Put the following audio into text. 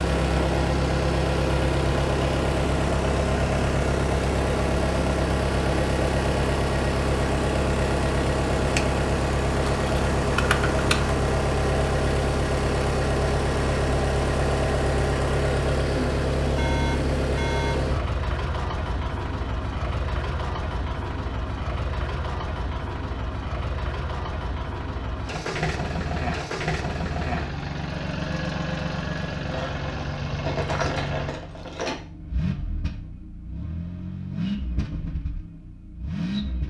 (no speech)